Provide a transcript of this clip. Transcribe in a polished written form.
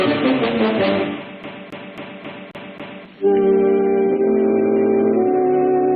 (no speech)